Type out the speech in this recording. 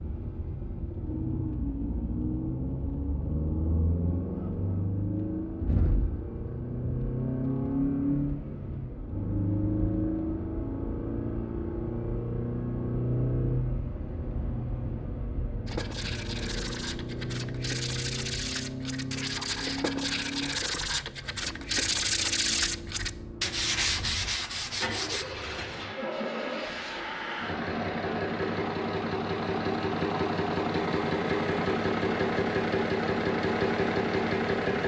(no speech)